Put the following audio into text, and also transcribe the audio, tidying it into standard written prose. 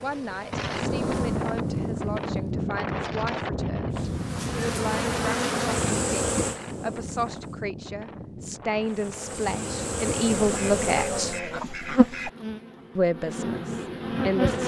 One night, Stephen went home to his lodging to find his wife returned. She was lying drunk across the bed, a besotted creature, stained and splashed, and evil to look at. We're business, and this is